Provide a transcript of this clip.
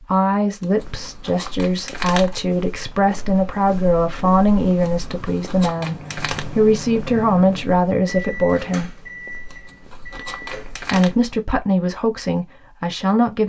Eyes, lips, gestures, attitude expressed in the proud girl a fawning eagerness to please the man, who received her homage rather as if it bored him. And if Mr. Putney was hoaxing, I shall not give